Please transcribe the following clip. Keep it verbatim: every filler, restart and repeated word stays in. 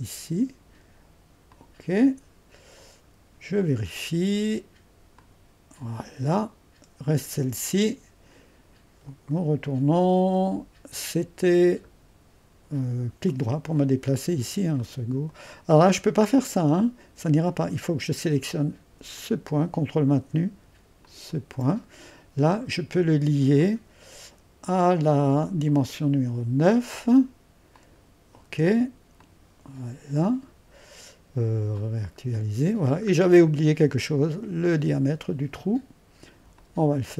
ici. Ok. Je vérifie. Voilà. Reste celle-ci. En retournant, c'était euh, clic droit pour me déplacer ici. Hein, ce go. Alors là, je ne peux pas faire ça. Hein, ça n'ira pas. Il faut que je sélectionne ce point, contrôle maintenu, ce point. Là, je peux le lier à la dimension numéro neuf. Ok. Voilà. Euh, réactualiser. Voilà. Et j'avais oublié quelque chose, le diamètre du trou. On va le faire.